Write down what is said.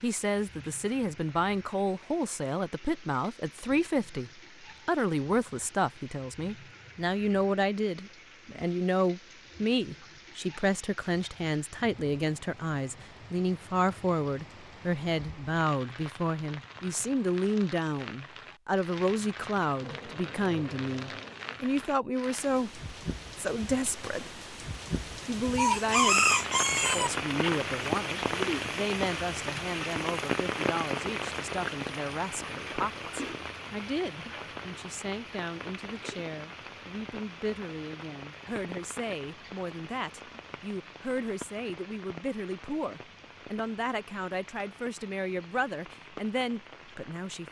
He says that the city has been buying coal wholesale at the pit mouth at $3.50. Utterly worthless stuff, he tells me. Now you know what I did. And you know me. She pressed her clenched hands tightly against her eyes, leaning far forward, her head bowed before him. You seemed to lean down, out of a rosy cloud, to be kind to me. And you thought we were so desperate. You believed that I had... Of course, we knew what they wanted. They meant us to hand them over $50 each to stuff into their rascally pockets. I did. And she sank down into the chair, weeping bitterly again. Heard her say, more than that, you heard her say that we were bitterly poor. And on that account I tried first to marry your brother, and then... But now she